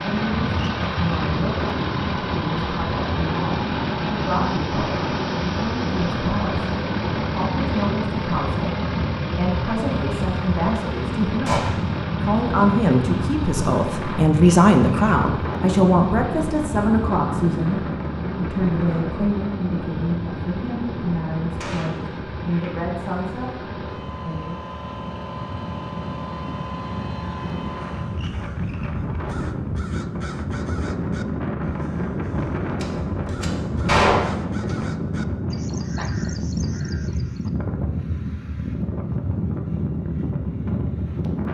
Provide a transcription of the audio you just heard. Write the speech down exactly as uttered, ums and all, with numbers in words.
Calling on him to keep his oath and resign the crown. I shall want breakfast at seven o'clock, Susan. He turned away a finger, indicating that for him the matter was closed. In the red sunset,